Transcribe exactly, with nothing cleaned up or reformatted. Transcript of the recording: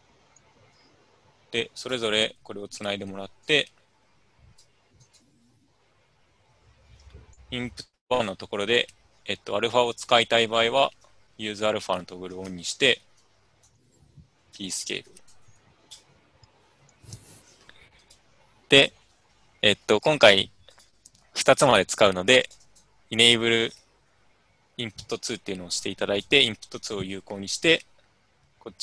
で、それぞれこれをつないでもらって、インプットワンのところで、えっと、アルファを使いたい場合は、ユーズアルファのトグルをオンにして、T スケール。で、えっと、今回ふたつまで使うので、enable input ツーっていうのをしていただいて、インプットツーを有効にして、